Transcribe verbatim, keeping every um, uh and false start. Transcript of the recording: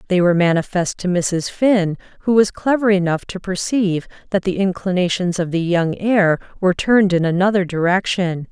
They were manifest to Missus Finn, who was clever enough to perceive that the inclinations of the young heir were turned in another direction.